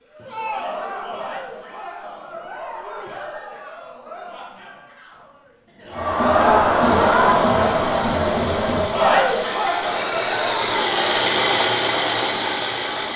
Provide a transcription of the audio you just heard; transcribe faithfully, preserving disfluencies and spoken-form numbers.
(no speech)